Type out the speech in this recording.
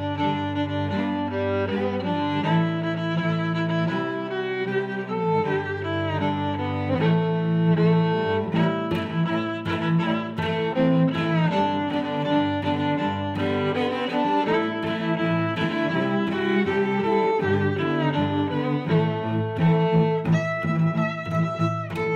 (no speech)